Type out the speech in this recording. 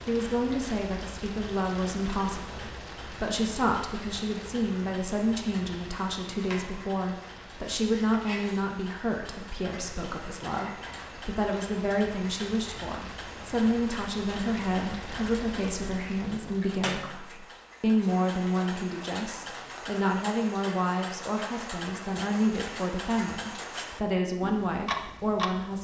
She was going to say that to speak of love was impossible, but she stopped because she had seen by the sudden change in Natásha 2 days before that she would not only not be hurt if Pierre spoke of his love, but that it was the very thing she wished for. Suddenly Natásha bent her head, covered her face with her hands, and began to cry. Being more than one can digest, and not having more wives or husbands than are needed for the family, that is, one wife or one husband.